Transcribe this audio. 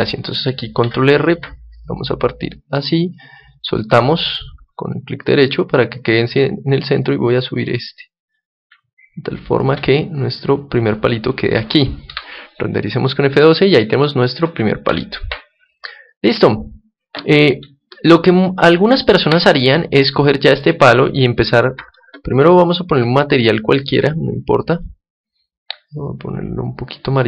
así. Entonces aquí control R, vamos a partir así, soltamos con el clic derecho para que quede en el centro y voy a subir este, de tal forma que nuestro primer palito quede aquí. Rendericemos con F12 y ahí tenemos nuestro primer palito. Listo. Lo que algunas personas harían es coger ya este palo y empezar. Primero vamos a poner un material cualquiera, no importa. Vamos a ponerlo un poquito amarillo.